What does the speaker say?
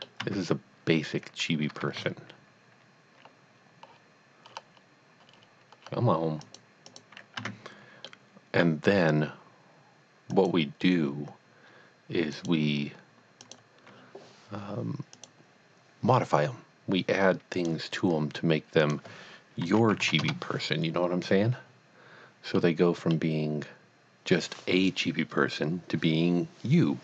This is a basic chibi person. Come on. And then what we do is we modify them. We add things to them to make them your chibi person, you know what I'm saying? So they go from being just a chibi person to being you.